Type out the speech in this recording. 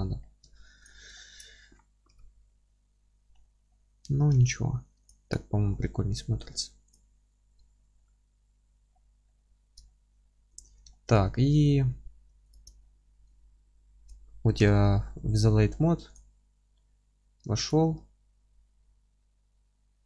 Ну ничего. Так, по-моему, прикольнее смотрится. Так, и у тебя Visualite мод вошел.